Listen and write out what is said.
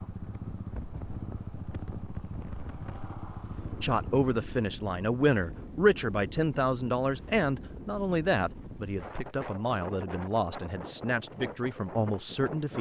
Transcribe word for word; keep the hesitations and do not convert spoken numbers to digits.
Shot over the finish line, a winner, richer by ten thousand dollars, and not only that, but he had picked up a mile that had been lost and had snatched victory from almost certain defeat.